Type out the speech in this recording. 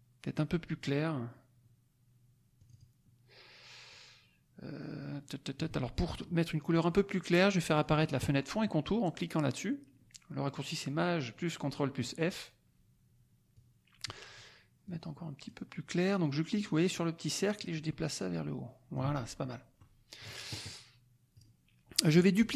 peut-être un peu plus clair. Alors pour mettre une couleur un peu plus claire, je vais faire apparaître la fenêtre fond et contour en cliquant là-dessus. Le raccourci c'est Maj plus CTRL plus F. Mettre encore un petit peu plus clair. Donc je clique, vous voyez, sur le petit cercle et je déplace ça vers le haut. Voilà, c'est pas mal. Je vais dupliquer